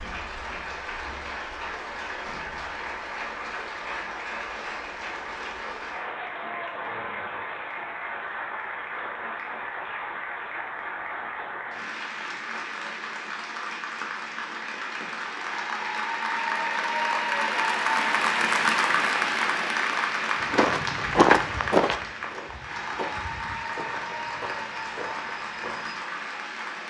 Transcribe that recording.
(no speech)